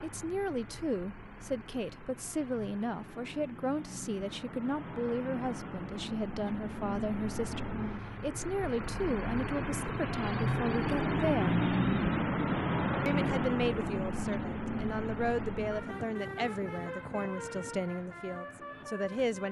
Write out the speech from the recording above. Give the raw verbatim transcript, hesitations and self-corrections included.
It's nearly two, said Kate, but civilly enough, for she had grown to see that she could not bully her husband as she had done her father and her sister. It's nearly two, and it will be supper time before we get there. Agreement had been made with the old servant, and on the road the bailiff had learned that everywhere the corn was still standing in the fields, so that his, when